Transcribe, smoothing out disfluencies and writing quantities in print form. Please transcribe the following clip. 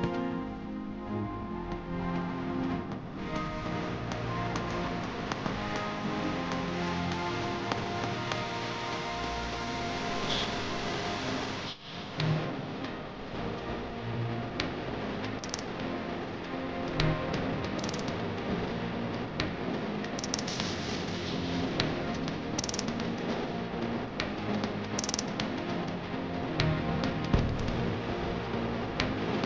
(no speech)